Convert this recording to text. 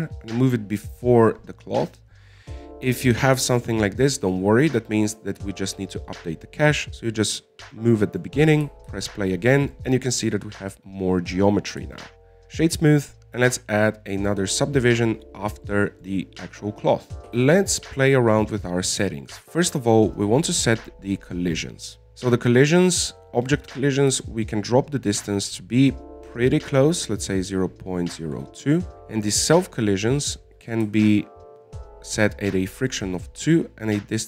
move it before the cloth. If you have something like this, don't worry. That means that we just need to update the cache. So you just move at the beginning, press play again, and you can see that we have more geometry now. Shade smooth, and let's add another subdivision after the actual cloth. Let's play around with our settings. First of all, we want to set the collisions. So the collisions, object collisions, we can drop the distance to be pretty close, let's say 0.02. And the self collisions can be set at a friction of 2 and a distance